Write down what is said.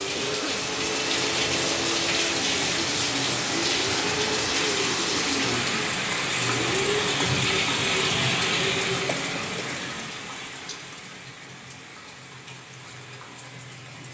(no speech)